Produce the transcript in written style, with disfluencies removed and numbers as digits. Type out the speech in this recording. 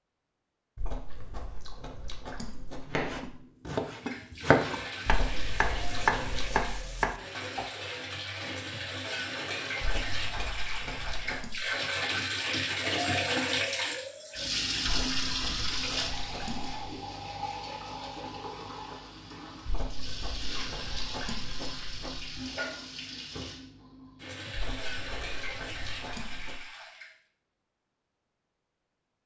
(no speech)